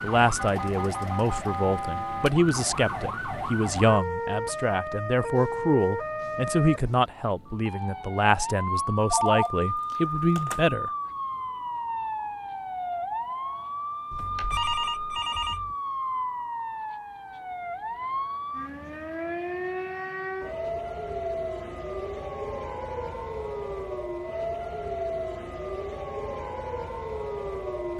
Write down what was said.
The last idea was the most revolting, but he was a skeptic. He was young, abstract, and therefore cruel, and so he could not help believing that the last end was the most likely. It would be better.